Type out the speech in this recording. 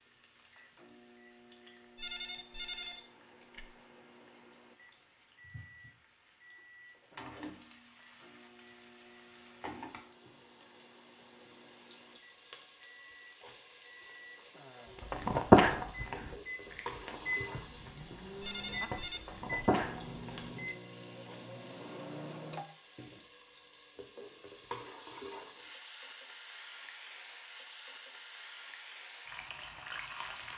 (no speech)